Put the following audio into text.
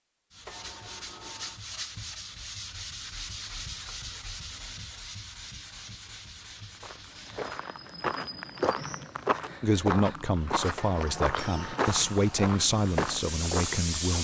Tigers would not come so far as their camp, the waiting silence of an awakened wilderness.